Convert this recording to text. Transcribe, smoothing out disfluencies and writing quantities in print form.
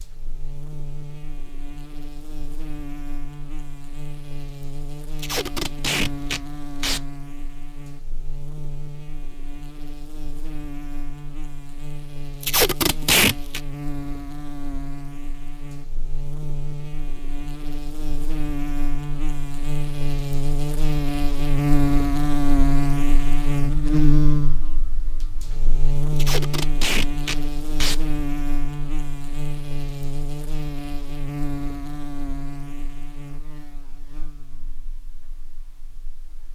(no speech)